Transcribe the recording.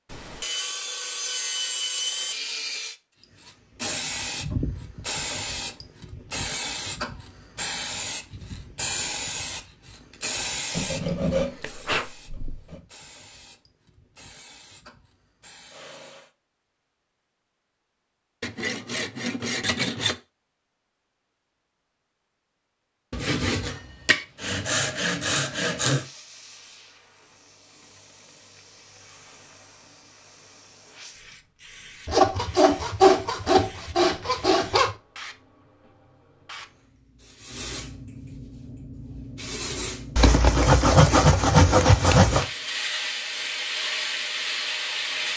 (no speech)